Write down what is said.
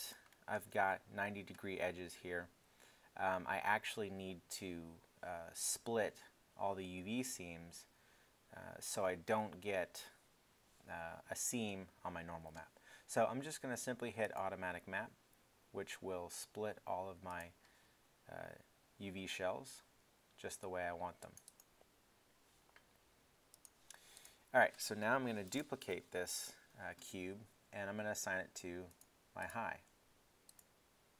I've got 90-degree edges here. I actually need to split all the UV seams so I don't get a seam on my normal map. So I'm just going to simply hit Automatic Map, which will split all of my UV shells just the way I want them. Alright, so now I'm going to duplicate this cube and I'm going to assign it to my high.